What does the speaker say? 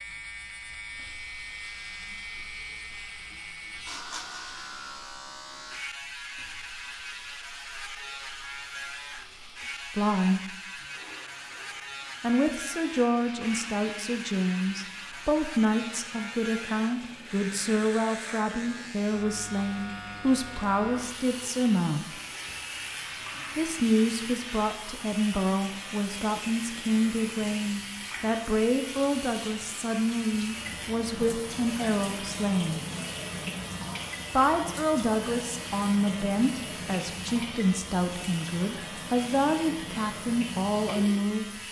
Fly. And with Sir George and stout Sir James, both knights of good account, good Sir Ralph Raby there was slain, whose prowess did surmount. This news was brought to Edinburgh, where Scotland's king did reign, that brave Earl Douglas suddenly was with an arrow slain. Bides Earl Douglas on the bent, as chieftain stout and good, as valiant captain all unmoved,